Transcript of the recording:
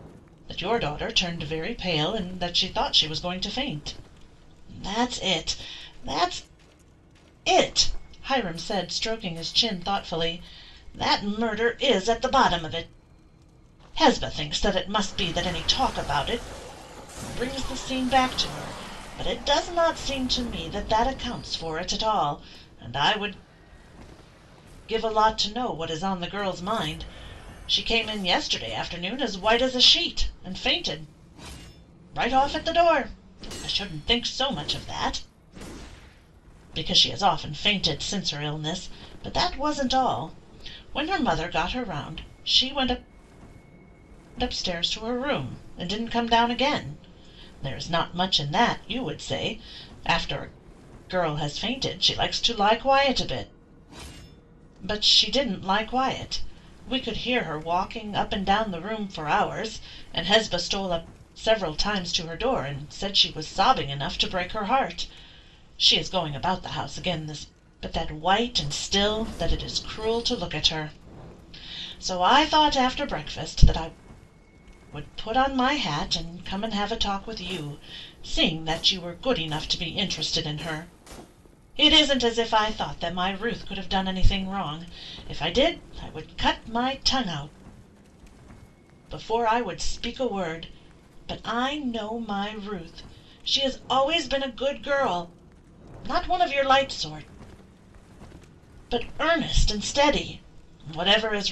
that your daughter turned very pale, and that she thought she was going to faint." "That's it, that's it," Hiram said, stroking his chin thoughtfully. "That murder is at the bottom of it. Hesba thinks that it must be that any talk about it brings the scene back to her, but it does not seem to me that that accounts for it at all, and I would give a lot to know what is on the girl's mind. She came in yesterday afternoon as white as a sheet, and fainted right off at the door. I shouldn't think so much of that, because she has often fainted since her illness, but that wasn't all. When her mother got her round, she went upstairs to her room, and didn't come down again. There is not much in that, you would say. After a girl has fainted, she likes to lie quiet a bit. But she didn't lie quiet. We could hear her walking up and down the room for hours, and Hesba stole up several times to her door and said she was sobbing enough to break her heart. She is going about the house again but that white and still that it is cruel to look at her. So I thought after breakfast that I would put on my hat and come and have a talk with you, seeing that you were good enough to be interested in her. It isn't as if I thought that my Ruth could have done anything wrong. If I did, I would cut my tongue out before I would speak a word. But I know my Ruth. She has always been a good girl, not one of your light sort, but earnest and steady. Whatever is